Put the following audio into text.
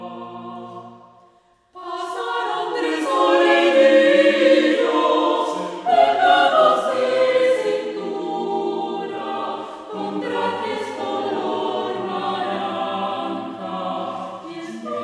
(no speech)